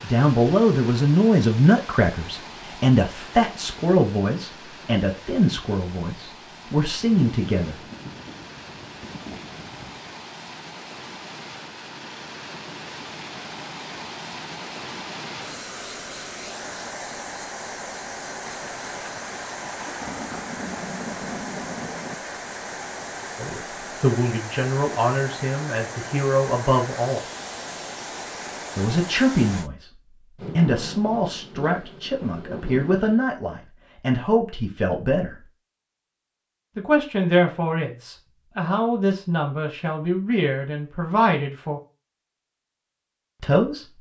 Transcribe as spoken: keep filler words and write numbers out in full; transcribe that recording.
Down below there was a noise of nutcrackers, and a fat squirrel voice and a thin squirrel voice were singing together. The wounded general honors him as the hero above all. There was a chirping noise, and a small striped chipmunk appeared with a nightlight, and hoped he felt better. The question therefore is, how this number shall be reared and provided for. Toes?